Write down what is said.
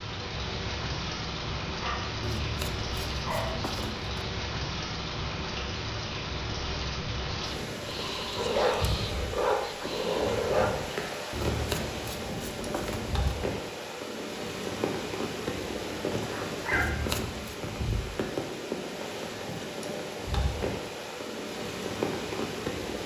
(no speech)